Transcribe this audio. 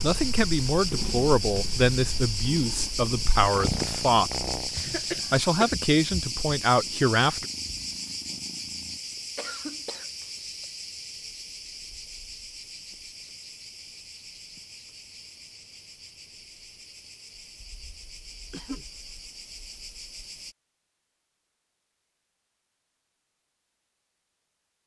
Nothing can be more deplorable than this abuse of the power of the font. I shall have occasion to point out hereafter.